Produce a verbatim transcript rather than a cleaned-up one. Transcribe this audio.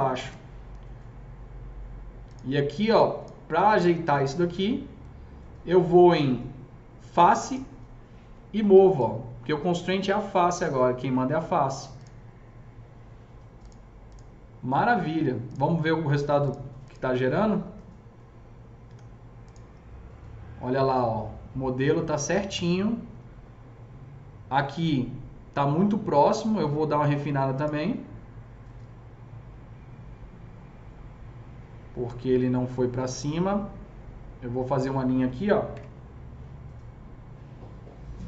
baixo. E aqui, ó, para ajeitar isso daqui, eu vou em face e movo, ó, porque o constraint é a face agora, quem manda é a face. Maravilha. Vamos ver o resultado que está gerando. Olha lá, ó, o modelo está certinho. Aqui está muito próximo, eu vou dar uma refinada também. Porque ele não foi para cima. Eu vou fazer uma linha aqui, ó.